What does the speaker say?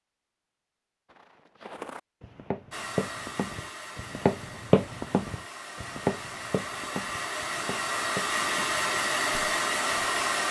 (no speech)